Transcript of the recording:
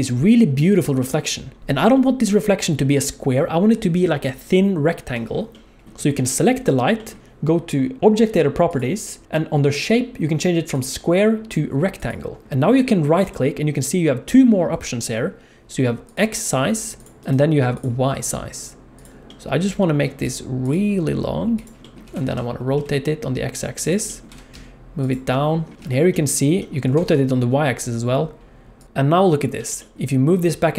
this really beautiful reflection. And I don't want this reflection to be a square. I want it to be like a thin rectangle. So you can select the light, go to Object Data Properties, and under Shape, you can change it from square to rectangle. And now you can right click and you can see you have two more options here. So you have X size and then you have Y size. So I just want to make this really long, and then I want to rotate it on the X axis, move it down. And here you can see you can rotate it on the Y axis as well. And now look at this. If you move this back